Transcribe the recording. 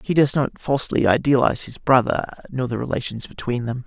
He does not falsely idealize his brother, nor the relations between them.